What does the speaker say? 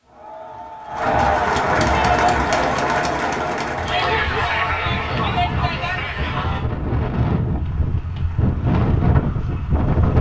(no speech)